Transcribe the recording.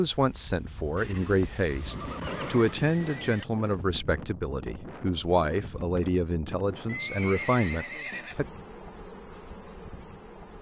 was once sent for in great haste to attend a gentleman of respectability, whose wife, a lady of intelligence and refinement, had